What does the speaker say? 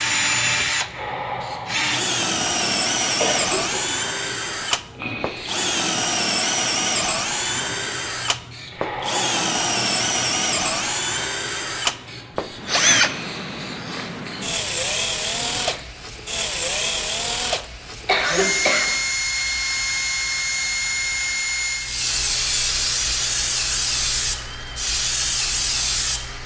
(no speech)